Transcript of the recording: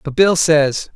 But Bill says,